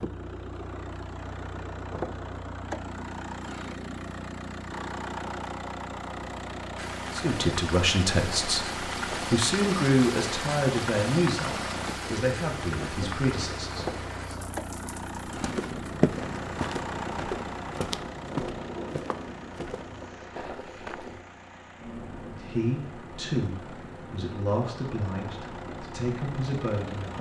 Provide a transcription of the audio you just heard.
Suited to Russian tastes, who soon grew as tired of their new Tsar as they had been of his predecessors. He, too, was at last obliged to take up his abode in